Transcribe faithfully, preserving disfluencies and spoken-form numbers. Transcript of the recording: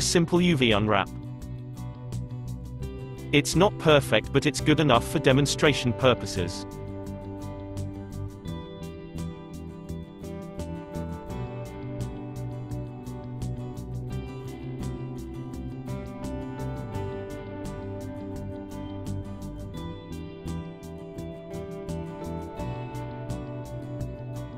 Simple U V Unwrap. It's not perfect, but it's good enough for demonstration purposes.